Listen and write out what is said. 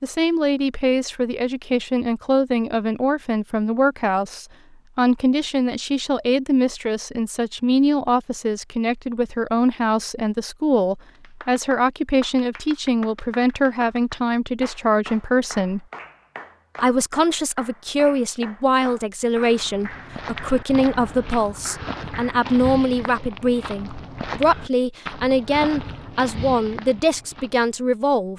The same lady pays for the education and clothing of an orphan from the workhouse, on condition that she shall aid the mistress in such menial offices connected with her own house and the school, as her occupation of teaching will prevent her having time to discharge in person. I was conscious of a curiously wild exhilaration, a quickening of the pulse, an abnormally rapid breathing. Abruptly, and again as one, the discs began to revolve.